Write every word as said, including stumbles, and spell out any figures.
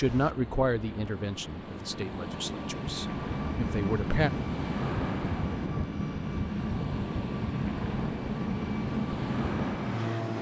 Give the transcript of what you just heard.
should not require the intervention of the state legislatures. If they were to pass